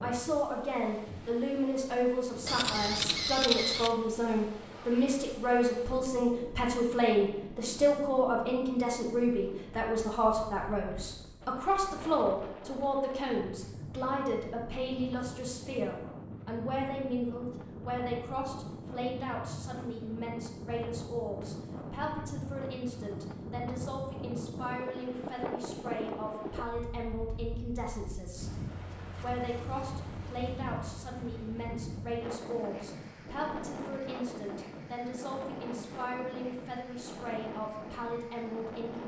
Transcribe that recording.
I saw again the luminous ovals of sapphire studding its golden zone, the mystic rose of pulsing petal flame, the still core of incandescent ruby that was the heart of that rose. Across the floor, toward the cones, glided a palely lustrous sphere, and where they mingled, where they crossed, flamed out suddenly immense rayless orbs, palpitant for an instant, then dissolving in spiraling feathery spray of pallid emerald incandescences. Where they crossed, flamed out suddenly immense rayless orbs, palpitant for an instant, then dissolving in spiraling feathery spray of pallid emerald incandescences.